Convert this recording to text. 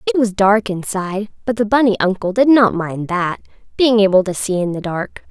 It was dark inside, but the bunny uncle did not mind that, being able to see in the dark.